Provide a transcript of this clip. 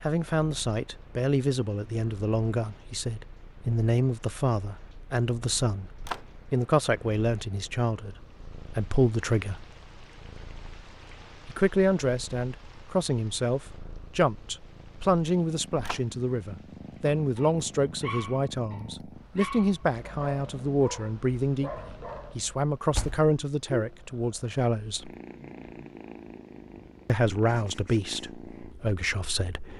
Having found the site, barely visible at the end of the long gun, he said, "In the name of the Father, and of the Son," in the Cossack way learnt in his childhood, and pulled the trigger. He quickly undressed and, crossing himself, jumped, plunging with a splash into the river. Then, with long strokes of his white arms, lifting his back high out of the water and breathing deeply, he swam across the current of the Terek towards the shallows. "It has roused a beast," Bogushov said,